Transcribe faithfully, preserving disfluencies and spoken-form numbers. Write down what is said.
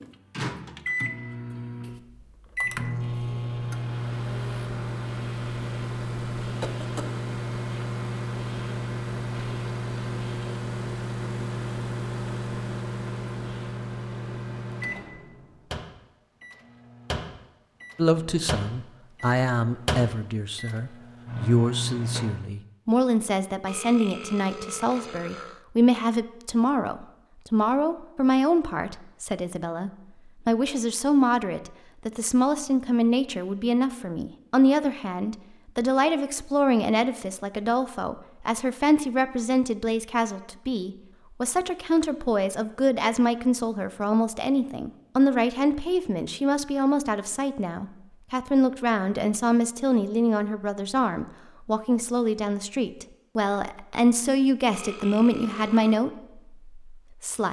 Love to son, I am ever, dear sir, yours sincerely. Morland says that by sending it tonight to Salisbury, we may have it tomorrow. Tomorrow? For my own part, said Isabella, my wishes are so moderate that the smallest income in nature would be enough for me. On the other hand, the delight of exploring an edifice like Udolpho, as her fancy represented Blaise Castle to be, was such a counterpoise of good as might console her for almost anything. On the right-hand pavement, she must be almost out of sight now. Catherine looked round and saw Miss Tilney leaning on her brother's arm, walking slowly down the street. Well, and so you guessed it the moment you had my note? Slut.